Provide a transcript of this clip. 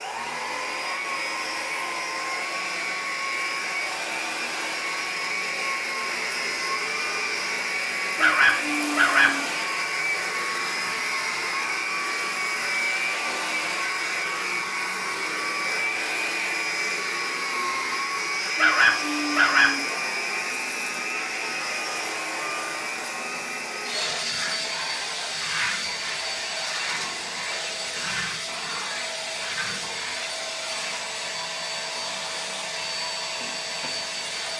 (no speech)